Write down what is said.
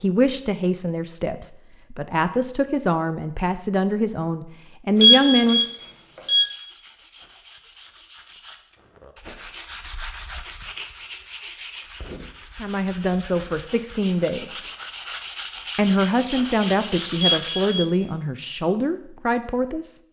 He wished to hasten their steps, but Athos took his arm and passed it under his own, and the young man I might have done so for 16 days. "And her husband found out that she had a fleur-de-lis on her shoulder?" cried Porthos.